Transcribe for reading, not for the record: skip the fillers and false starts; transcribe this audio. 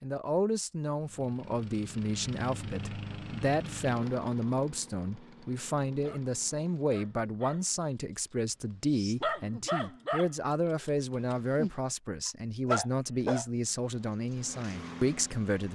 and the oldest known form of the Phoenician alphabet, that found on the milestone, we find it in the same way but one sign to express the D and T. Herod's other affairs were not very prosperous, and he was not to be easily assaulted on any side. Greeks converted